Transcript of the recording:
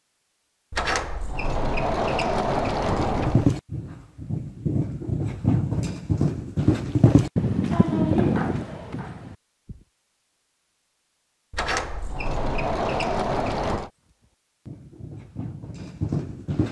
(no speech)